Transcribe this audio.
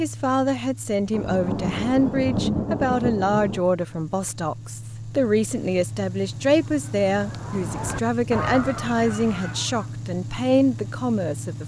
His father had sent him over to Hanbridge about a large order from Bostock's, the recently established drapers there, whose extravagant advertising had shocked and pained the commerce of the